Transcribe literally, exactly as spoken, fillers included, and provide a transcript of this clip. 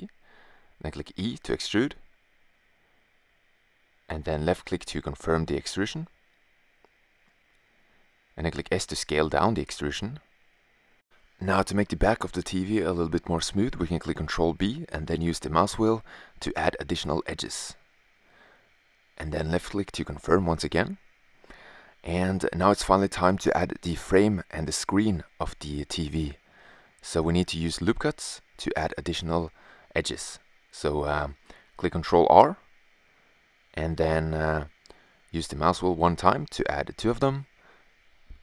key. Then click E to extrude. And then left click to confirm the extrusion. And then click S to scale down the extrusion. Now to make the back of the T V a little bit more smooth, we can click control B and then use the mouse wheel to add additional edges. And then left click to confirm once again. And now it's finally time to add the frame and the screen of the T V. So we need to use loop cuts to add additional edges. So um, click control R and then uh, use the mouse wheel one time to add two of them.